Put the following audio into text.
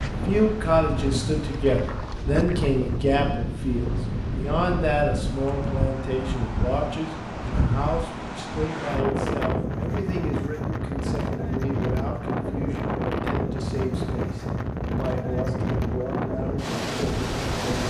Few cottages stood together. Then came a gap in fields. Beyond that, a small plantation of watches and a house which stood by itself. Everything is written consecutively without confusion, but tend to save space. My Boston